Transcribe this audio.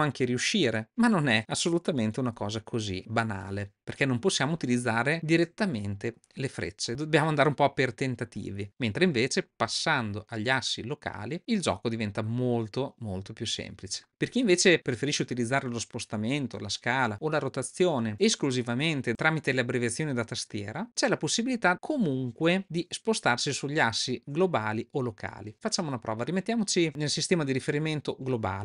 anche riuscire, ma non è assolutamente una cosa così banale, perché non possiamo utilizzare direttamente le frecce, dobbiamo andare un po' per tentativi, mentre invece passando agli assi locali il gioco diventa molto più semplice. Per chi invece preferisce utilizzare lo spostamento, la scala o la rotazione esclusivamente tramite le abbreviazioni da tastiera, c'è la possibilità comunque di spostarsi sugli assi globali o locali. Facciamo una prova, rimettiamoci nel sistema di riferimento globale.